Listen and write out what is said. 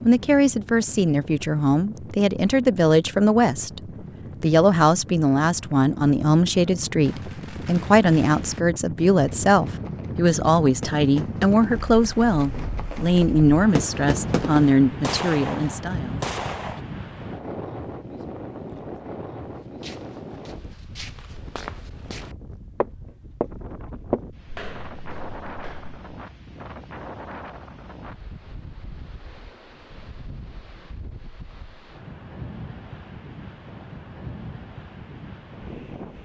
When the Careys had first seen their future home, they had entered the village from the west, the yellow house being the last one on the elm-shaded street, and quite on the outskirts of Beulah itself, who was always tidy and wore her clothes well, laying enormous stress upon their material and style.